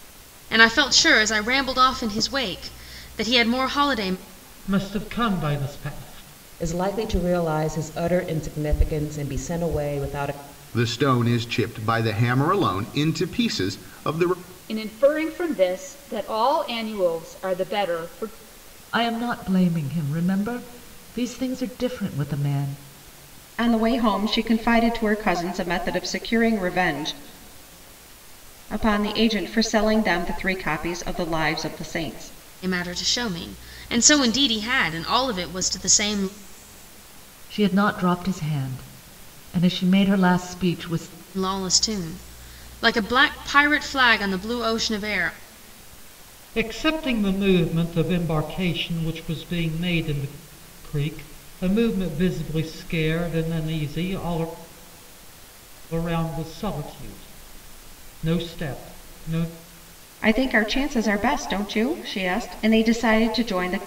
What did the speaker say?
and I felt sure, as I rambled off in his wake, that he had more holiday must have come by this path, is likely to realize his utter insignificance and be sent away without a... The stone is chipped by the hammer alone into pieces of the... In inferring from this that all annuals are the better for... I am not blaming him, remember? These things are different with a man. On the way home, she confided to her cousins a method of securing revenge upon the agent for selling them the 3 copies of the Lives of the Saints. A matter to show me, and so indeed he had, and all of it was to the same... She had not dropped his hand, and as she made her last speech was... lawless tune, like a black pirate flag on the blue ocean of air. Accepting the movement of embarkation which was being made in the creek, a movement visibly scared and uneasy all around was solitude. No step, no... I think our chances are best, don't you? She asked, and they decided to join the